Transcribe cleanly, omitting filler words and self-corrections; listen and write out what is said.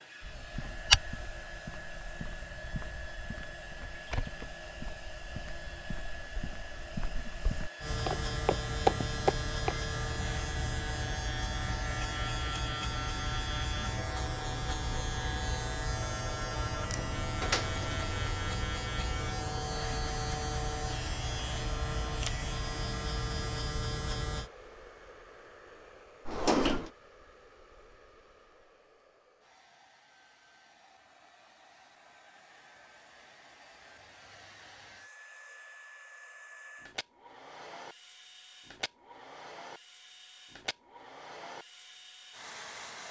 (no speech)